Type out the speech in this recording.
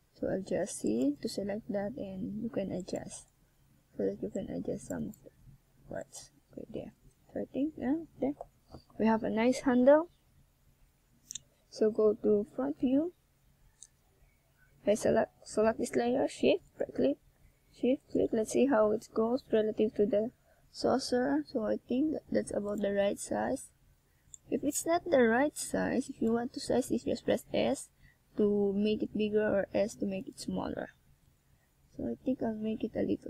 So I'll just see to select that, and you can adjust so that you can adjust some of the parts. Okay, there. So I think there we have a nice handle. So go to front view. I select this layer, shift, right click, shift, click. Let's see how it goes relative to the saucer. So I think that's about the right size. If it's not the right size, if you want to size this, just press S to make it bigger or S to make it smaller. So I think I'll make it a little